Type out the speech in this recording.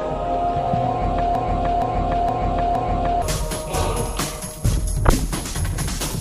(no speech)